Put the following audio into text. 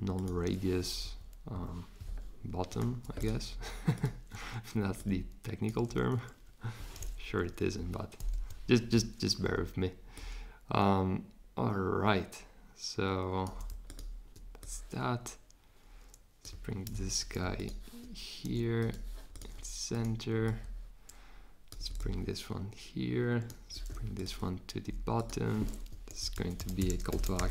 non-radius bottom, I guess. That's the technical term. Sure it isn't, but just bear with me. All right, so that's that. Let's bring this guy here in center. Let's bring this one here. Let's bring this one to the bottom. This is going to be a call to